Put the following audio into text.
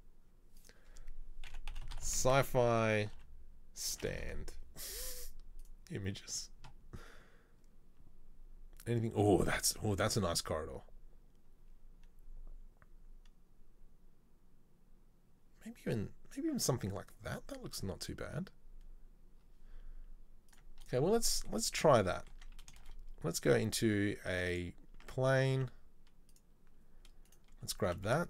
Sci-fi stand. Images. Anything? Oh, that's a nice corridor. Maybe even something like that. That looks not too bad. Okay, well let's try that. Let's go into a plane. Let's grab that.